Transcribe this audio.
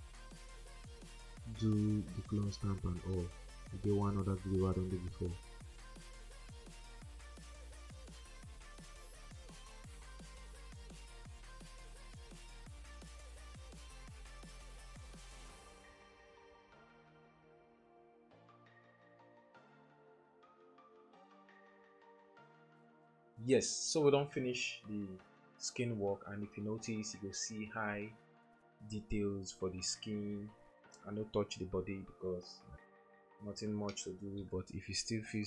do the clone stamp and all. I did one other video I don't do before. Yes, so we don't finish the skin work, and if you notice, you will see high details for the skin. I don't touch the body because nothing much to do, but if you still feel